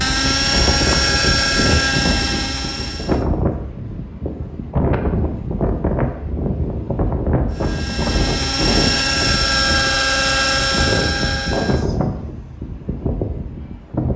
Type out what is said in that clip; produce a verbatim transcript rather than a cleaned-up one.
(no speech)